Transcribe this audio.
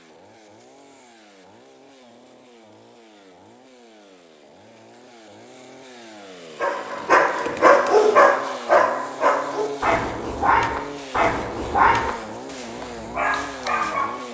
(no speech)